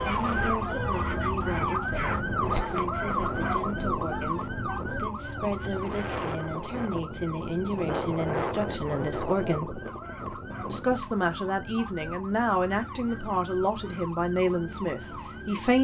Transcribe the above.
Immunosupressively that infects, which commences at the genital organs, then spreads over the skin and terminates in the induration and destruction of this organ. Discussed the matter that evening, and now, enacting the part allotted him by Nayland Smith, he feigned